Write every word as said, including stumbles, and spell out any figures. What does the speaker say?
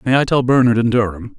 May I tell Bernard in Durham?